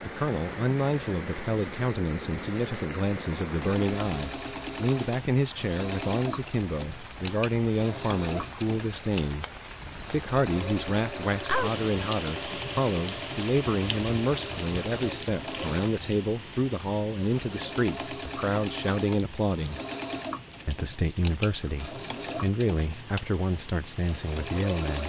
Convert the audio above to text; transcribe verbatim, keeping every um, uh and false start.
The colonel, unmindful of the pallid countenance and significant glances of the burning eye, leaned back in his chair with arms akimbo, regarding the young farmer with cool disdain. Dick Hardy, whose wrath waxed hotter and hotter, followed, belaboring him unmercifully at every step, around the table, through the hall, and into the street, the crowd shouting and applauding. At the State University. And really, after one starts dancing with Yale men,